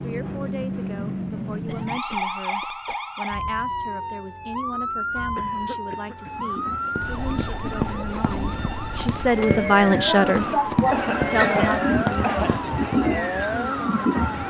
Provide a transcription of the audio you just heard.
3 or 4 days ago, before you were mentioned to her, when I asked her if there was anyone of her family whom she would like to see, to whom she could open her mind, she said with a violent shudder, "Tell them not to come. She won't see anyone."